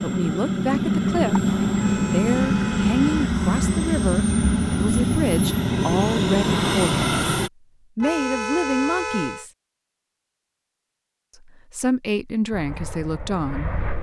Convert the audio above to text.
But when he looked back at the cliff, there, hanging across the river, was a bridge all ready for him, made of living monkeys. Some ate and drank as they looked on,